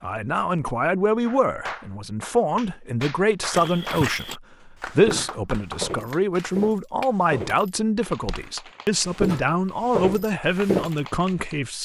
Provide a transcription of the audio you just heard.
I now inquired where we were, and was informed in the Great Southern Ocean. This opened a discovery which removed all my doubts and difficulties. It's up and down all over the heaven on the concave